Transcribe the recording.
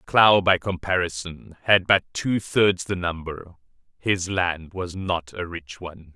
Clow, by comparison, had but 2/3 the number. His land was not a rich one.